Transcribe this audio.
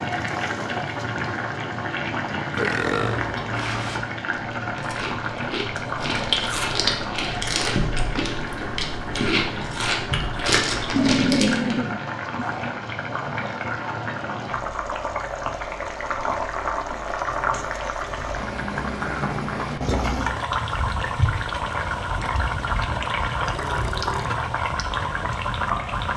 (no speech)